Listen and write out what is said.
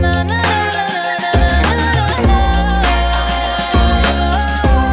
(no speech)